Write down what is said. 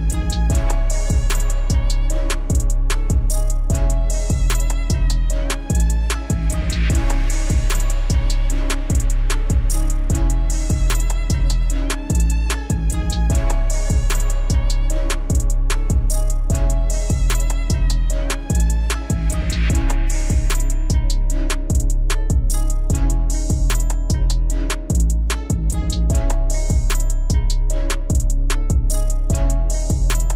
(no speech)